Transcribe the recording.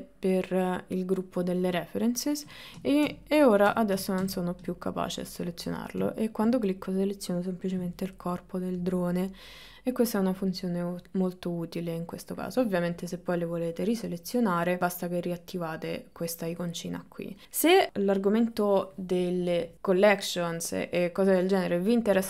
per il gruppo delle references e ora adesso non sono più capace a selezionarlo, e quando clicco seleziono semplicemente il corpo del drone, e questa è una funzione molto utile in questo caso. Ovviamente se poi le volete riselezionare basta che riattivate questa iconcina qui. Se l'argomento delle collections e cose del genere vi interessa